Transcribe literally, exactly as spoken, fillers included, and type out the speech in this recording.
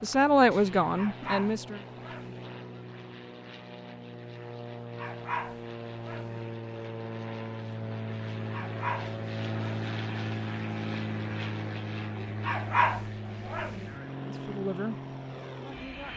The satellite was gone, and Mister for the liver.